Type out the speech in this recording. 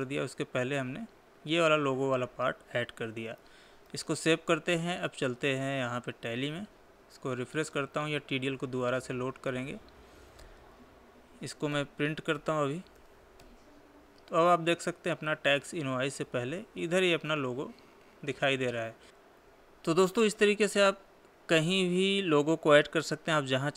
दिया, उसके पहले हमने ये वाला लोगो वाला पार्ट ऐड कर दिया। इसको सेव करते हैं। अब चलते हैं यहाँ पे टैली में, इसको रिफ़्रेश करता हूँ या TDL को दोबारा से लोड करेंगे। इसको मैं प्रिंट करता हूँ अभी। तो अब आप देख सकते हैं अपना टैक्स इनवॉइस से पहले इधर ही अपना लोगो दिखाई दे रहा है। तो दोस्तों इस तरीके से आप कहीं भी लोगो को ऐड कर सकते हैं। आप जहाँ